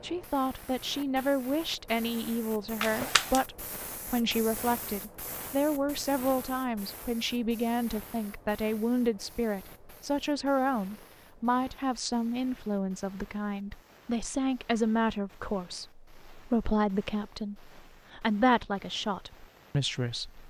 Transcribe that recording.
She thought that she never wished any evil to her, but when she reflected, there were several times when she began to think that a wounded spirit, such as her own, might have some influence of the kind. "They sank as a matter of course," replied the captain, "and that like a shot." "Mistress,